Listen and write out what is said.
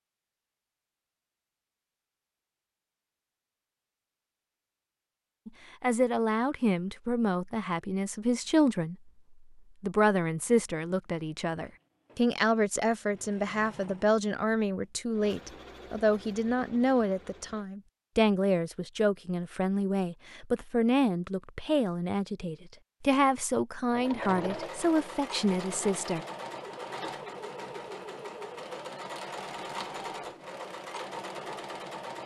as it allowed him to promote the happiness of his children. The brother and sister looked at each other. King Albert's efforts in behalf of the Belgian army were too late, although he did not know it at the time. Danglars was joking in a friendly way, but Fernand looked pale and agitated. To have so kind-hearted, so affectionate a sister.